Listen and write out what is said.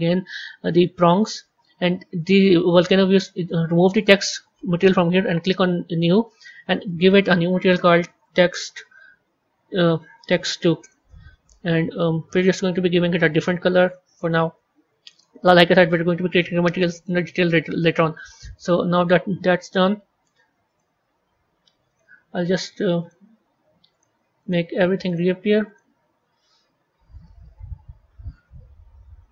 again the prongs, and the volcano views, remove the text material from here and click on new and give it a new material called text 2, and we're just going to be giving it a different color for now. Like I said, we're going to be creating the materials in detail later on. So now that that's done, I'll just make everything reappear.